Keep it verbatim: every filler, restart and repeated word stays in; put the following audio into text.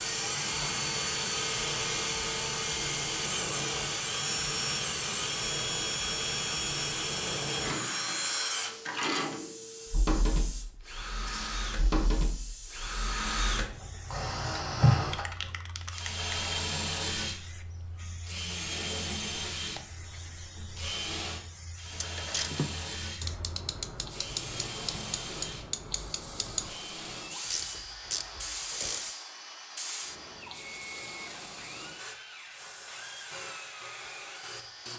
(no speech)